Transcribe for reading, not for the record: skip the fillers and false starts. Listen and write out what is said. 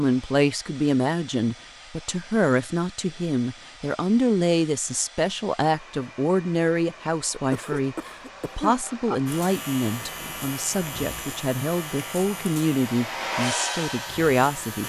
and place could be imagined, but to her, if not to him, there underlay this especial act of ordinary housewifery, a possible enlightenment on a subject which had held the whole community in a state of curiosity.